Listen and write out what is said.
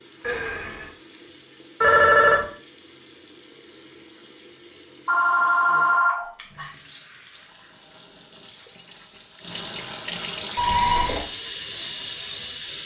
(no speech)